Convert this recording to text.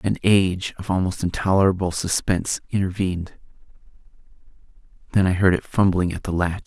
An age of almost intolerable suspense intervened. Then I heard it fumbling at the latch.